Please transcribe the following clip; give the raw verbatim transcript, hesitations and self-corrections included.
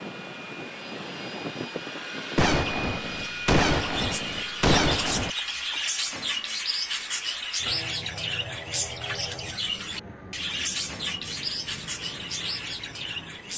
(no speech)